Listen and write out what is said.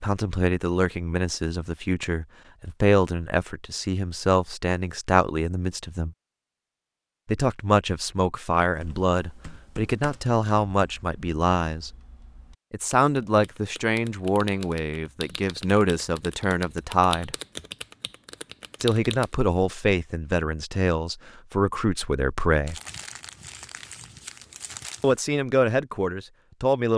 contemplated the lurking menaces of the future, and failed in an effort to see himself standing stoutly in the midst of them. They talked much of smoke, fire, and blood, but he could not tell how much might be lies. It sounded like the strange warning wave that gives notice of the turn of the tide. Still, he could not put a whole faith in veterans' tales, for recruits were their prey. What seen him go to headquarters told me a little